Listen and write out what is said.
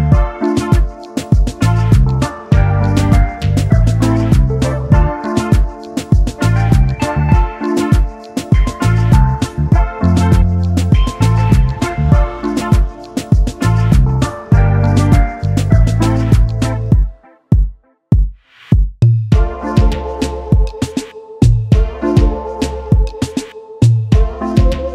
(no speech)